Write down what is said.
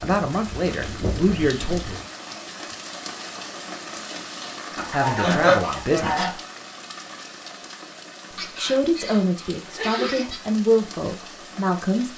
About a month later, Bluebeard told me, having to travel on business. Showed its owner to be extravagant and willful. Malcolm's